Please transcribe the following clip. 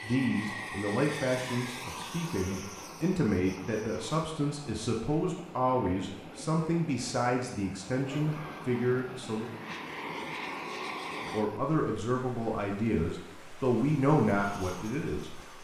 These, in the like fashions of speaking, intimate that the substance is supposed always something besides the extension, figure, or other observable ideas, though we know not what it is.